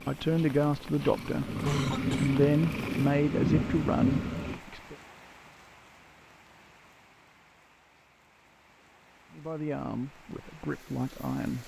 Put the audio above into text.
I turned the gas to the doctor, and then made as if to run. By the arm with a grip like iron.